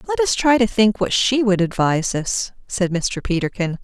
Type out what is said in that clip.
Let us try to think what she would advise us, said Mr. Peterkin.